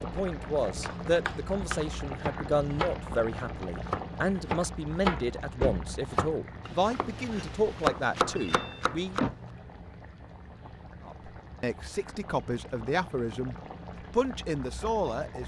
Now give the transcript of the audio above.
The point was that the conversation had begun not very happily, and must be mended at once, if at all. If I begin to talk like that too, we make 60 copies of the aphorism. Punch in the solar is